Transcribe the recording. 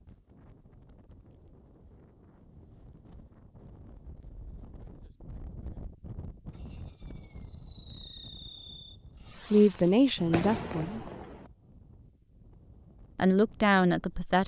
Leave the nation dustborn. And look down at the pathetic